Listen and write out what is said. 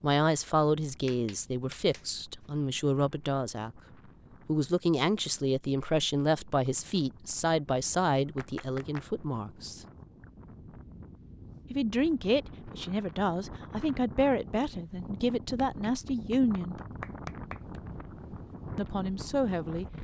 My eyes followed his gaze. They were fixed on M. Robert Darzac, who was looking anxiously at the impression left by his feet side by side with the elegant footmarks. "If he'd drink it, which he never does, I think I'd bear it better than give it to that nasty Union." Upon him so heavily